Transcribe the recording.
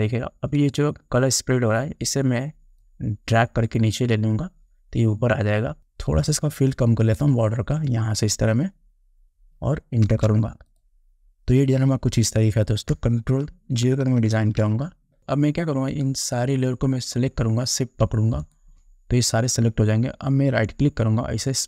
देखिएगा अब ये जो कलर स्प्रेड हो रहा है इसे मैं ड्रैग करके नीचे ले लूँगा तो ये ऊपर आ जाएगा। थोड़ा सा इसका फील कम कर लेता हूँ बॉर्डर का, यहाँ से इस तरह में, और इंटर करूँगा तो ये डिज़ाइन में कुछ इस तरीका है दोस्तों। Ctrl+0 करके मैं डिज़ाइन पे आऊँगा। अब मैं क्या करूँगा, इन सारी लेयर को मैं सेलेक्ट करूँगा, शिफ्ट पकड़ूँगा तो ये सारे सेलेक्ट हो जाएंगे। अब मैं राइट क्लिक करूँगा, ऐसे